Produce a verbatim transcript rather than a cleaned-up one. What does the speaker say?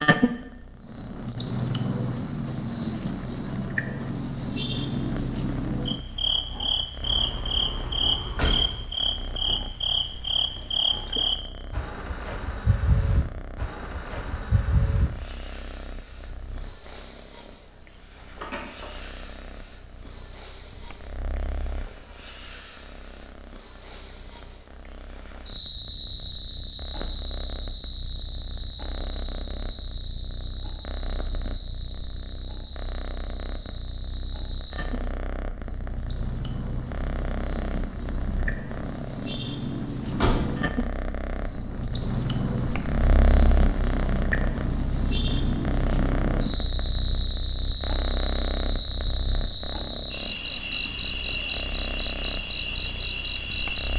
(no speech)